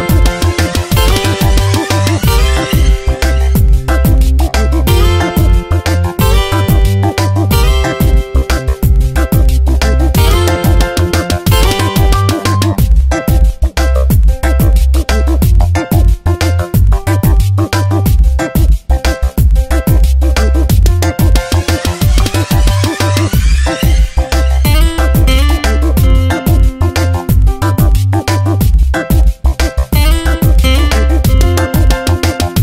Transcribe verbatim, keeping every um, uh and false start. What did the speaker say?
(no speech)